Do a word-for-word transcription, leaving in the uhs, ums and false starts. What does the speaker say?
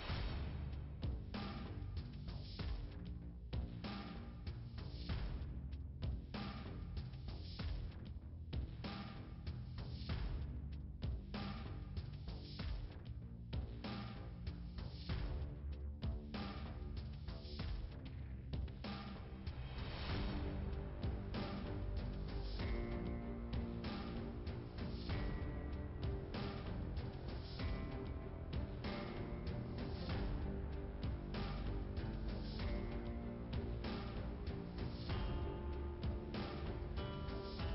(no speech)